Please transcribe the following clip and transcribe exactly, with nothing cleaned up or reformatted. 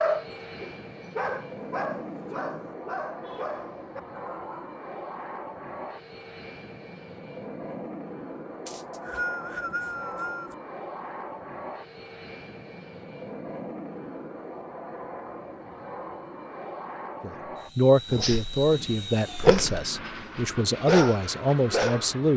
Nor could the authority of that princess, which was otherwise almost absolute,